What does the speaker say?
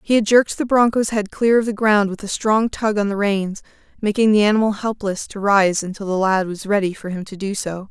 He had jerked the bronco's head clear of the ground with a strong tug on the reins, making the animal helpless to rise until the lad was ready for him to do so.